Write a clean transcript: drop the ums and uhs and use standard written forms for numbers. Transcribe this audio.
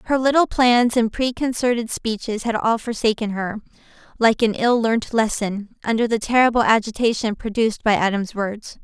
Her little plans and preconcerted speeches had all forsaken her, like an ill-learnt lesson, under the terrible agitation produced by Adam's words.